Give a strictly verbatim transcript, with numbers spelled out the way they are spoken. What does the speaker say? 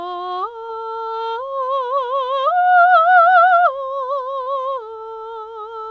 (no speech)